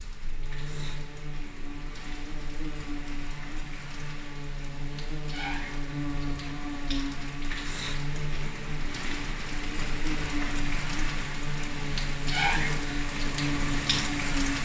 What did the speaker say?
(no speech)